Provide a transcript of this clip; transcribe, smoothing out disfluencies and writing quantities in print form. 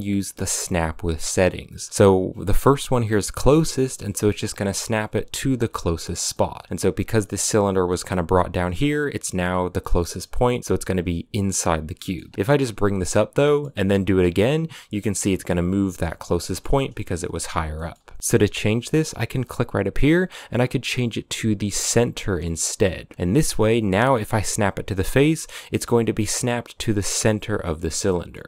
use the snap with settings. So the first one here is closest, and so it's just going to snap it to the closest spot. And so because this cylinder was kind of brought down here, it's now the closest point, so it's going to be inside the cube. If I just bring this up though, and then do it again, you can see it's going to move that closest point because it was higher up. So to change this, I can click right up here, and I could change it to the center instead. And this way, now if I snap it to the face, it's going to be snapped to the center of the cylinder.